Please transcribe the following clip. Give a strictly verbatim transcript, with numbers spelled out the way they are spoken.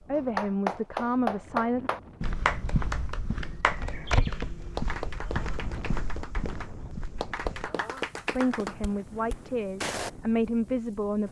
Over him was the calm of a silent... sprinkled him with white tears and made him visible on the